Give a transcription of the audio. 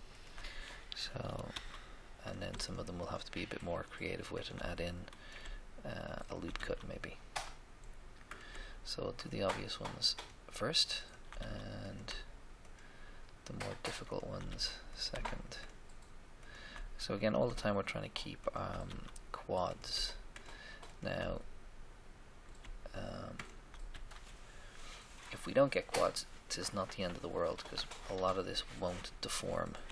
So, and then some of them will have to be a bit more creative with and add in a loop cut maybe. So I'll do the obvious ones first and the more difficult ones second. So again, all the time we're trying to keep quads. Now if we don't get quads, it's not the end of the world, because a lot of this won't deform